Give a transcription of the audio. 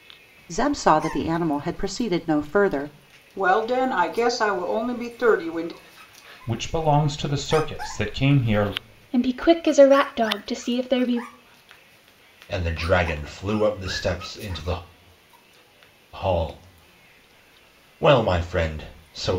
Zeb saw that the animal had proceeded no further. "Well, den, I guess I will only be 30 when..." "Which belongs to the circus that came here..." "And be quick as a rat dog to see if there be..." And the dragon flew up the steps into the hall. "Well, my friend, so